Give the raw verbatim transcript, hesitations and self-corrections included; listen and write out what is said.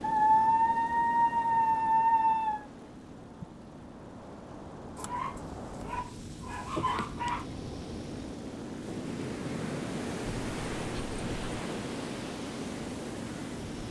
(no speech)